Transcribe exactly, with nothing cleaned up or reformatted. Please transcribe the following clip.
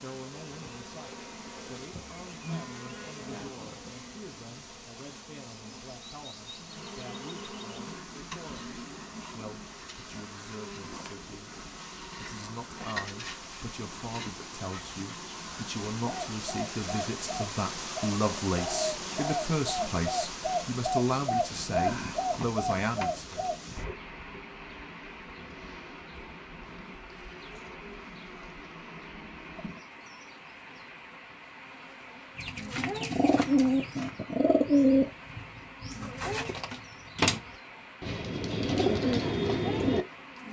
There were no women in sight. But eight armed men were in front of the door, and two of them, a red Falin and a black Helena, sat rooted there, before us. Well, but you observe this, said he. It is not I, but your father that tells you that you are not to receive the visits of that Lovelace. In the first place, you must allow me to say, low as I am in spirits,